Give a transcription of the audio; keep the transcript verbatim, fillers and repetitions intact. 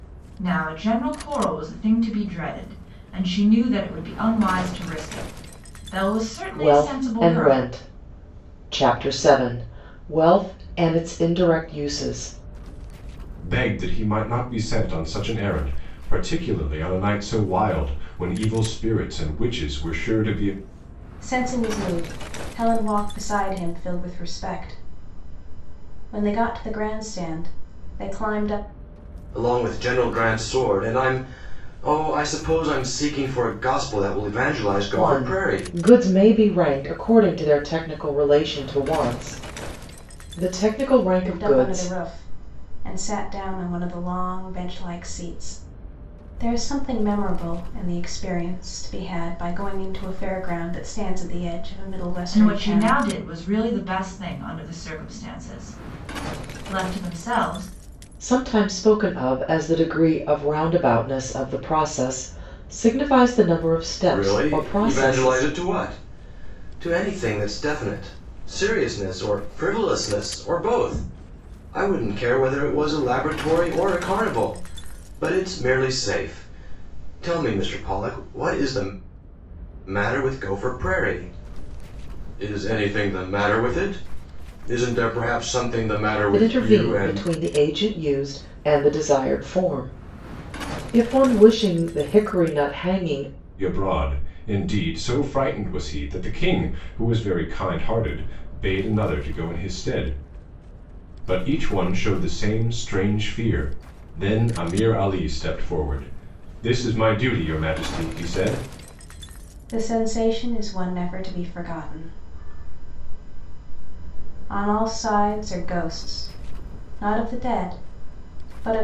Now, a general quarrel was a thing to be dreaded, and she knew that it would be unwise to risk it. Belle was certainly Wealth a sensible and girl. Rent. Chapter seven. Wealth and its indirect uses. Begged that he might not be sent on such an errand, particularly on a night so wild, when evil spirits and witches were sure to be... Sensing his mood, Helen walked beside him, filled with respect. When they got to the grandstand, they climbed up... Along with General Grant's sword, and I'm... Oh, I suppose I'm seeking for a gospel that will evangelize Gopher Prairie. Goods may be ranked according to their technical relation to wants. The technical rank of goods... Up under the roof, and sat down on one of the long, bench-like seats. There is something memorable in the experience to be had by going into a fairground that stands at the edge of a Middle Western town. And what she now did was really the best thing under the circumstances. Left to themselves, sometimes spoken of as the degree of roundaboutness of the process, signifies the number of steps really? or processes. Evangelize it to what? To anything that's definite. Seriousness or frivolousness or both. I wouldn't care whether it was a laboratory or a carnival. But it's merely safe. Tell me, Mister Pollock, what is the matter with Gopher Prairie? Is anything the matter with it? Isn't there perhaps something the matter with you and... It intervened between the agent used and the desired form. If one wishing the hickory nut hanging... Abroad, indeed, so frightened was he that the king, who was very kind-hearted, bade another to go in his stead. But each one showed the same strange fear. Then Amir Ali stepped forward. "This is my duty, Your Majesty," he said. The sensation is one never to be forgotten. On all sides are ghosts, not of the dead,